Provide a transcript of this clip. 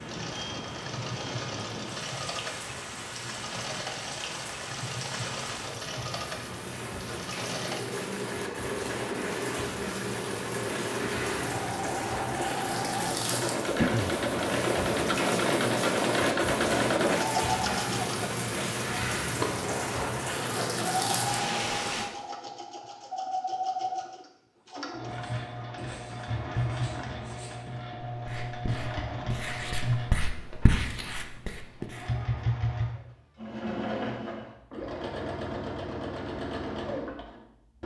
(no speech)